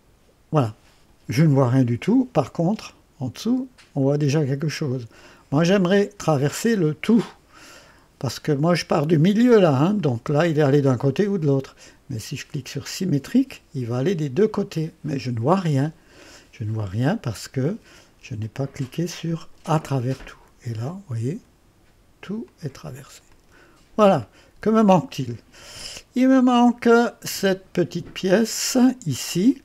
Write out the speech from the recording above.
Voilà, je ne vois rien du tout. Par contre, en dessous, on voit déjà quelque chose. Moi, j'aimerais traverser le tout, parce que moi, je pars du milieu, là, hein, donc là, il est allé d'un côté ou de l'autre. Mais si je clique sur symétrique, il va aller des deux côtés. Mais je ne vois rien. Je ne vois rien parce que je n'ai pas cliqué sur « à travers tout ». Et là, vous voyez, tout est traversé. Voilà, que me manque-t-il? Il me manque cette petite pièce, ici.